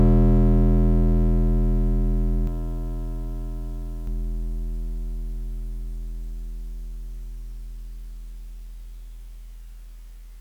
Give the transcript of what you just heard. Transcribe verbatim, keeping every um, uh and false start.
(no speech)